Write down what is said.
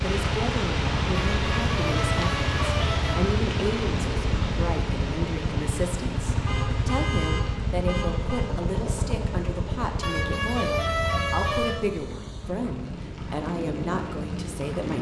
but his brother-in-law were very happy in his efforts, and even aliens with him, bright and rendering him assistance. Tell him that if he'll put a little stick under the pot to make it boil, I'll put a bigger one, friend, and I am not going to say that my